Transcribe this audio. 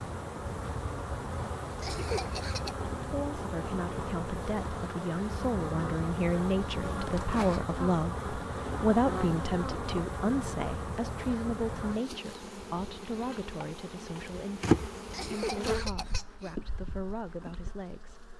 Philosopher cannot recount the depth of a young soul wandering here in nature to the power of love, without being tempted to unsay, as treasonable to nature, aught derogatory to the social infant. Into his car, wrapped the fur rug about his legs,